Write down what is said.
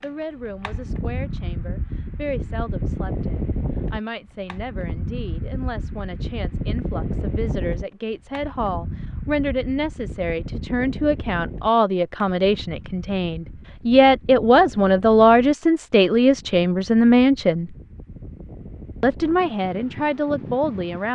The Red Room was a square chamber, very seldom slept in. I might say never indeed, unless when a chance influx of visitors at Gateshead Hall rendered it necessary to turn to account all the accommodation it contained. Yet it was one of the largest and stateliest chambers in the mansion. I lifted my head and tried to look boldly around.